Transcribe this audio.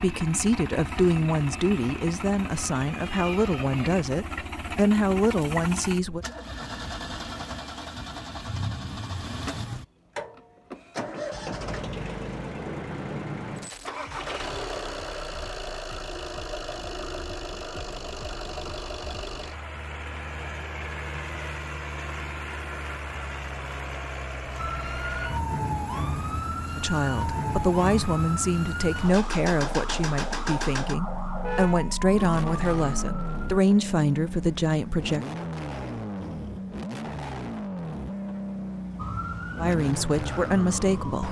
Be conceited of doing one's duty is then a sign of how little one does it, and how little one sees what... child, but the wise woman seemed to take no care of what she might be thinking, and went straight on with her lesson. The rangefinder for the giant projector firing switch were unmistakable.